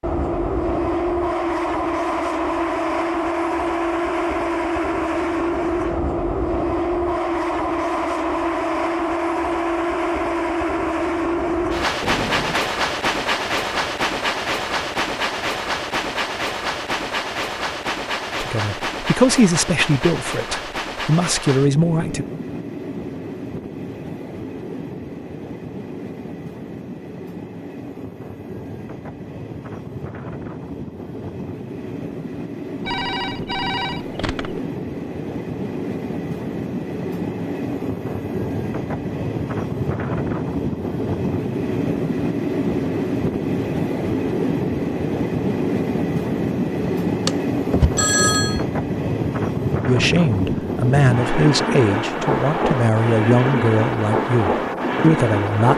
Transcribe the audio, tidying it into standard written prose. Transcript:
Because he is especially built for it, the muscular is more active. Ashamed, a man of his age to want to marry a young girl like you. That I will not